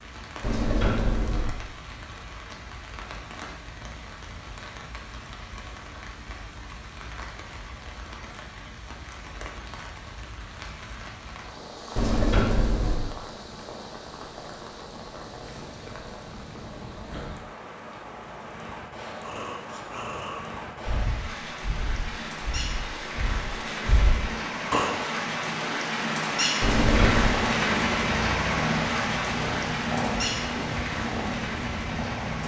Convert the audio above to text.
(no speech)